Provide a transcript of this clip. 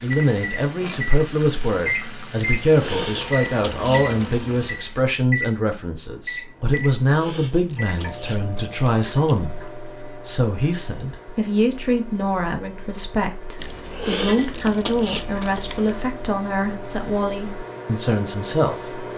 Eliminate every superfluous word, and be careful to strike out all ambiguous expressions and references. But it was now the big man's turn to try Solomon. So he said, "If you treat Nora with respect, it won't have at all a restful effect on her," said Wally. Concerns himself,